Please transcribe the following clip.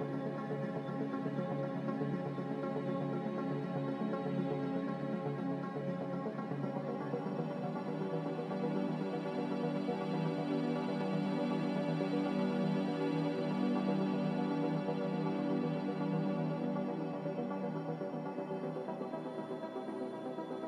(no speech)